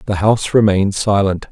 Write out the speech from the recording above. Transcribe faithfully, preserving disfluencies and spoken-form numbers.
The house remained silent.